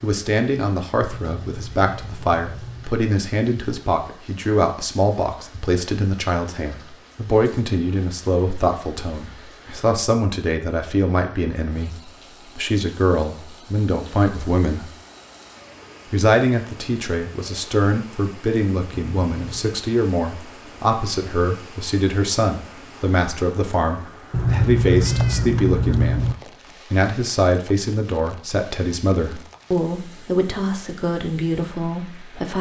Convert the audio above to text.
He was standing on the hearthrug with his back to the fire. Putting his hand into his pocket, he drew out a small box and placed it in the child's hand. The boy continued in a slow, thoughtful tone. "I saw someone today that I feel might be an enemy. She's a girl. Men don't fight with women." Residing at the tea tray was a stern, forbidding-looking woman of 60 or more. Opposite her was seated her son, the master of the farm, a heavy-faced, sleepy-looking man. And at his side, facing the door, sat Teddy's mother. "Oh, it would toss so good and beautiful.